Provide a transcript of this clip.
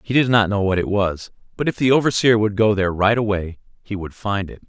He did not know what it was, but if the overseer would go there right away, he would find it.